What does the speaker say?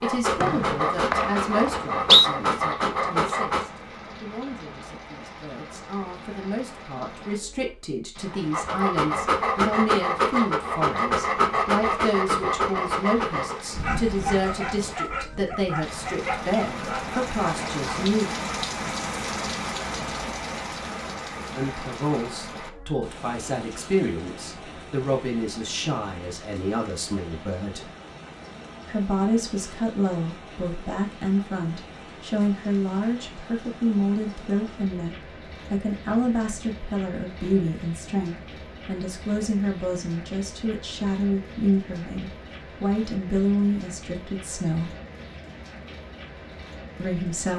It is probable that, as most ribosomes are subject to incest, the wanderings of these birds are, for the most part, restricted to these islands and are mere food foreigners, like those which cause locusts to desert a district that they have stripped bare for pastures new. And Provence taught by sad experience, the robin is as shy as any other small bird. Her bodice was cut low, both back and front, showing her large, perfectly molded throat and neck, like an alabaster pillar of beauty and strength, and disclosing her bosom just to its shadowy wing-curving, white and billowy as drifted snow. Ray himself